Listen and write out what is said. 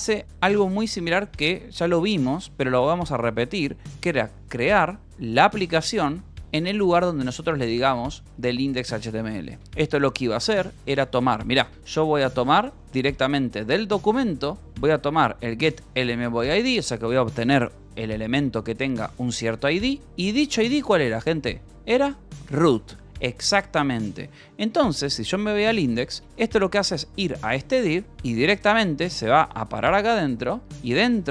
hace algo muy similar que ya lo vimos, pero lo vamos a repetir, que era crear la aplicación en el lugar donde nosotros le digamos del index.html. Esto lo que iba a hacer era tomar, mirá, yo voy a tomar directamente del documento, voy a tomar el getElementBodyId, o sea que voy a obtener el elemento que tenga un cierto ID, y dicho ID, ¿cuál era, gente? Era root. Exactamente. Entonces, si yo me voy al index, esto lo que hace es ir a este div y directamente se va a parar acá adentro, y dentro